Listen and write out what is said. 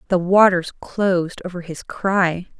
The waters closed over his cry.